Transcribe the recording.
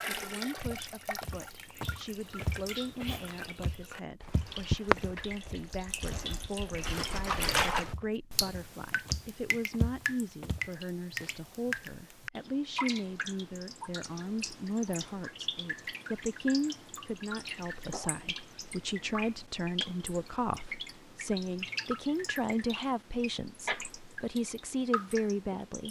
With one push of her foot, she would be floating in the air above his head, or she would go dancing backwards and forwards and sideways like a great butterfly. If it was not easy for her nurses to hold her, at least she made neither their arms nor their hearts ache. Yet the king could not help a sigh, which he tried to turn into a cough, saying, "The king tried to have patience, but he succeeded very badly.